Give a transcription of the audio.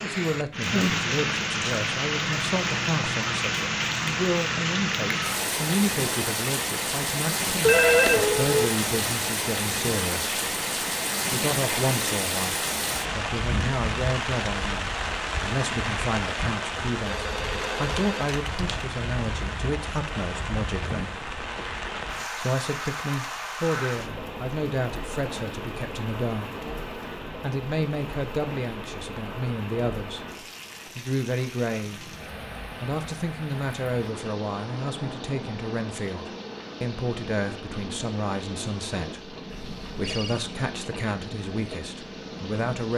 If you will let me know the workshop address, I will consult the house on the subject and will, in any case, communicate with the lordship automatically. The burglary business is getting serious. We got off once all right, but we have now a rare job on hand, unless we can find the Count to do that. I thought I would push this analogy to its utmost logically. So I said quickly, poor dear, I've no doubt it frets her to be kept in the dark, and it may make her doubly anxious about me and the others. He grew very grave, and after thinking the matter over for a while, he asked me to take him to Renfield, imported earth between sunrise and sunset. We shall thus catch the Count at his weakest, and without a